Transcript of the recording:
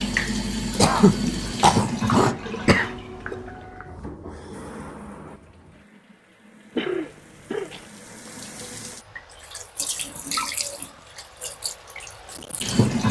(no speech)